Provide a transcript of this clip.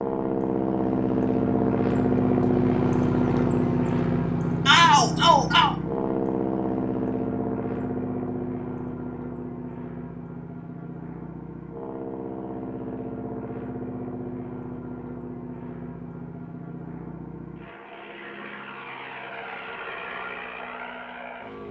Ow! Ow! Ow!